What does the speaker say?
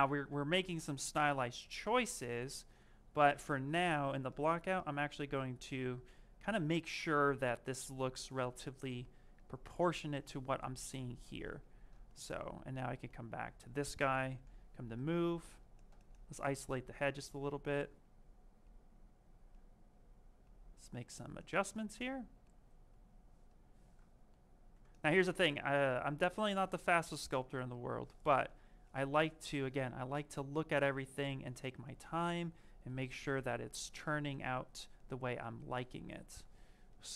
we're making some stylized choices, but for now in the blockout, I'm actually going to kind of make sure that this looks relatively proportionate to what I'm seeing here. So, and now I can come back to this guy, come to move. Let's isolate the head just a little bit. Let's make some adjustments here. Now here's the thing, I'm definitely not the fastest sculptor in the world, but I like to look at everything and take my time and make sure that it's turning out the way I'm liking it.